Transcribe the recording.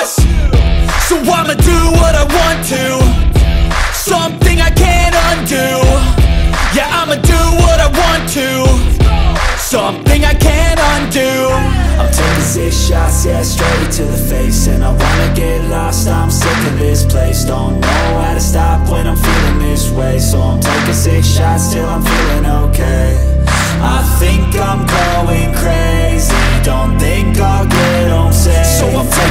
So I'ma do what I want to, something I can't undo. Yeah, I'ma do what I want to, something I can't undo. I'm taking 6 shots, yeah, straight to the face. And I wanna get lost, I'm sick of this place. Don't know how to stop when I'm feeling this way. So I'm taking 6 shots till I'm feeling okay. I think I'm going crazy, don't think I'll get home safe. So I'm